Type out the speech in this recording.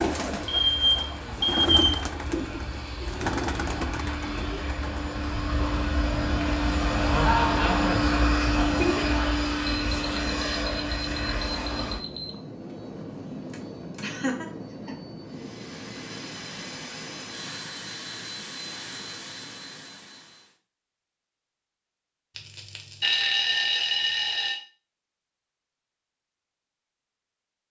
(no speech)